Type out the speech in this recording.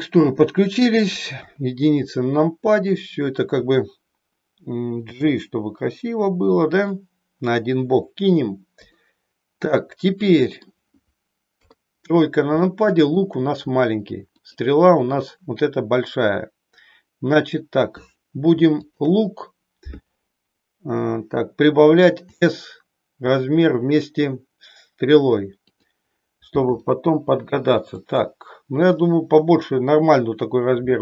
Текстуры подключились, единицы на нампаде, все это как бы G, чтобы красиво было, да? На один бок кинем. Так, теперь тройка на нампаде, лук у нас маленький, стрела у нас вот эта большая. Значит так, будем лук так, прибавлять S размер вместе с стрелой, чтобы потом подгадаться. Так, ну я думаю побольше, нормальный такой размер